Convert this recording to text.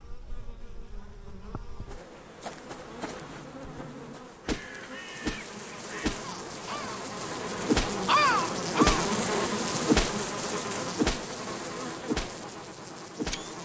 (no speech)